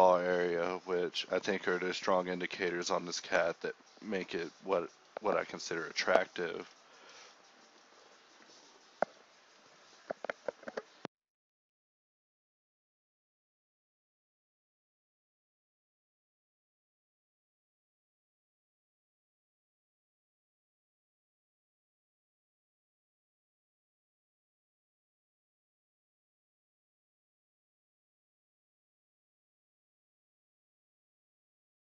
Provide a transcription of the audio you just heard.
area, which I think are the strong indicators on this cat that make it what I consider attractive.